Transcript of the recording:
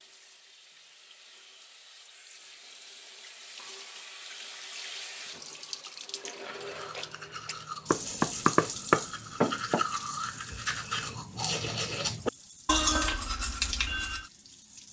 (no speech)